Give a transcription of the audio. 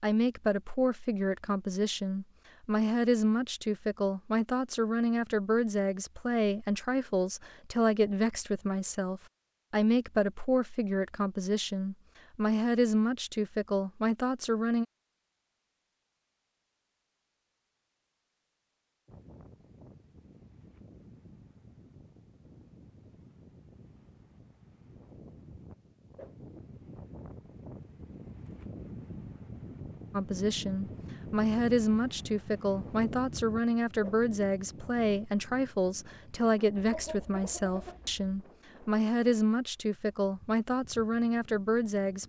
I make but a poor figure at composition. My head is much too fickle. My thoughts are running after birds' eggs, play, and trifles, till I get vexed with myself. I make but a poor figure at composition. My head is much too fickle. My thoughts are running. Composition. My head is much too fickle. My thoughts are running after birds' eggs, play, and trifles, till I get vexed with myself. My head is much too fickle. My thoughts are running after birds' eggs.